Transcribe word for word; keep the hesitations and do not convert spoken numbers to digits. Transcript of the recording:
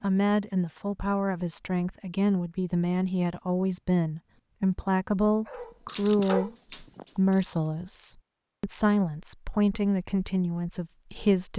Ahmed in the full power of his strength again would be the man he had always been, implacable, cruel, merciless, with silence pointing the continuance of his